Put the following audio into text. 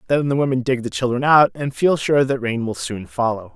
Then the women dig the children out and feel sure that rain will soon follow.